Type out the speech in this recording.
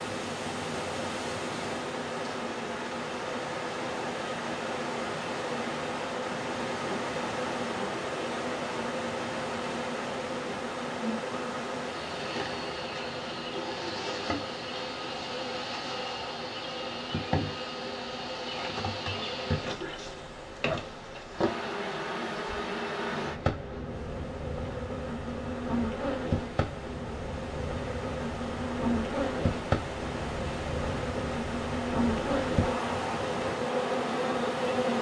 (no speech)